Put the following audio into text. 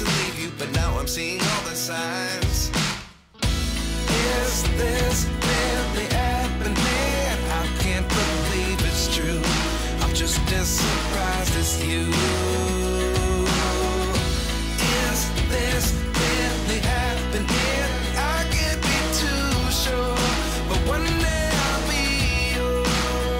believe you, but now I'm seeing all the signs. Is this really happening? I can't believe it's true. I'm just as surprised as you. Is this really happening? I can't be too sure, but one day I'll be yours.